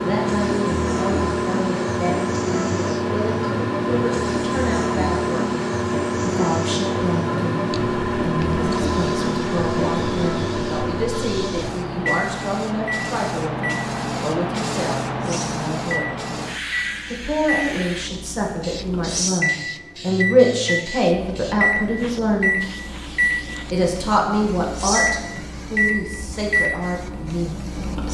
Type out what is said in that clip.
Deceive that you are strong enough to fight with them, or with yourself, this time of war. The poor at least should suffer that he might learn, and the rich should pay for the output of his learning. It has taught me what art, holy, sacred art, means.